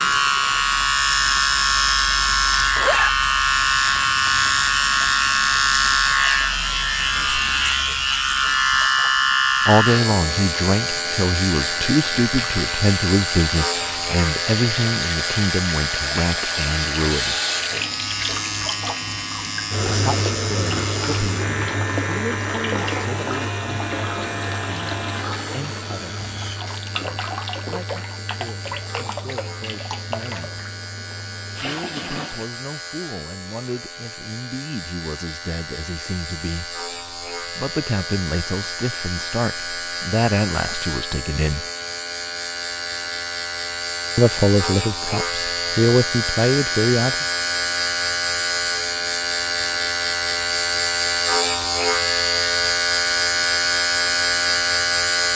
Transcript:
All day long he drank till he was too stupid to attend to his business, and everything in the kingdom went to wrack and ruin. The hot chocolate was dripping over, and he made plans to take away the hot chocolate to the queen and other hot chocolate. But I kept secret in a good place this morning. Still, the prince was no fool, and wondered if indeed he was as dead as he seemed to be. But the captain lay so stiff and stark that at last he was taken in. They were full of little cups, wherewith he played very ardently.